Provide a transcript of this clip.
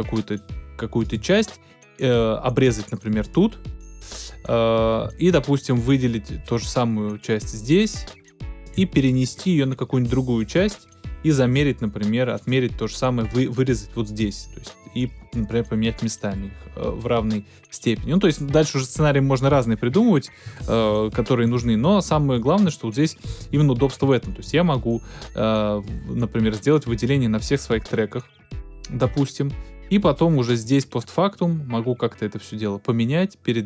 какую-то часть, обрезать, например, тут, и, допустим, выделить ту же самую часть здесь и перенести ее на какую-нибудь другую часть и замерить, например, отмерить то же самое, вырезать вот здесь, то есть, и, например, поменять местами их в равной степени. Ну, то есть дальше уже сценарии можно разные придумывать, которые нужны, но самое главное, что вот здесь именно удобство в этом. То есть я могу, например, сделать выделение на всех своих треках, допустим, и потом уже здесь постфактум могу как-то это все дело поменять,